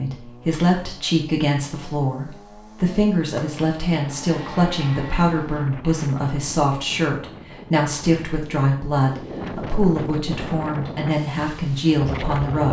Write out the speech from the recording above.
his left cheek against the floor, the fingers of his left hand still clutching the powder burned bosom of his soft shirt, now stiff with dried blood, a pool of which had formed and then half congealed upon the rug.